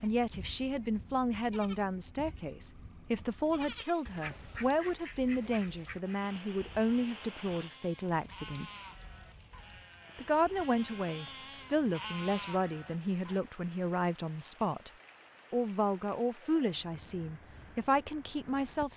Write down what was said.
And yet if she had been flung headlong down the staircase, if the fall had killed her, where would have been the danger for the man who would only have deplored a fatal accident? The gardener went away, still looking less ruddy than he had looked when he arrived on the spot. All vulgar or foolish I seem, if I can keep myself